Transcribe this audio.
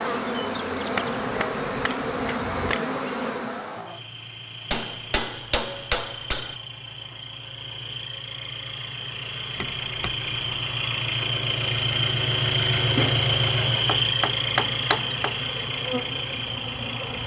(no speech)